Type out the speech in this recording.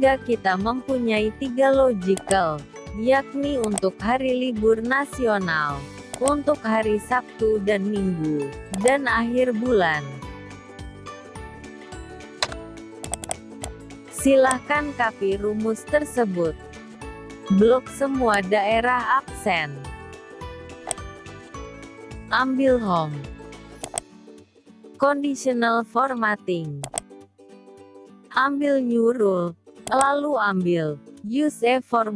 Jika kita mempunyai 3 logical, yakni untuk hari libur nasional, untuk hari Sabtu dan Minggu, dan akhir bulan. Silahkan copy rumus tersebut. Blok semua daerah absen. Ambil home. Conditional formatting. Ambil new rule. Lalu ambil use a form